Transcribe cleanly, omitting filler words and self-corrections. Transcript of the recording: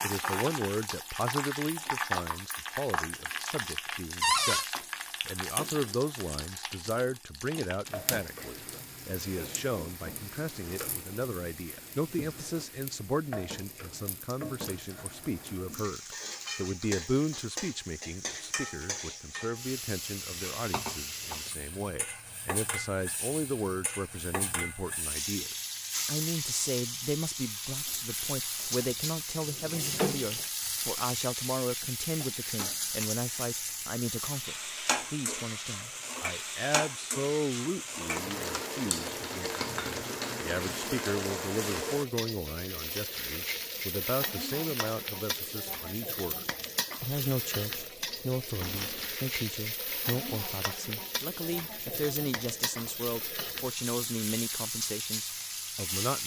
It is the one word that positively defines the quality of the subject being discussed, and the author of those lines desired to bring it out emphatically, as he has shown by contrasting it with another idea. Note the emphasis and subordination in some conversation or speech you have heard. It would be a boon to speech-making if speakers would conserve the attention of their audiences in the same way, and emphasize only the words representing the important ideas. I mean to say, they must be brought to the point where they cannot tell the heavens from the earth. For I shall tomorrow contend with the king, and when I fight, I mean to conquer. Please to understand. I absolutely refuse to grant you. The average speaker will deliver the foregoing line on destiny with about the same amount of emphasis on each word. It has no church, no authority, no teacher, no orthodoxy. Luckily, if there's any justice in this world, fortune owes me many compensations. Of monotony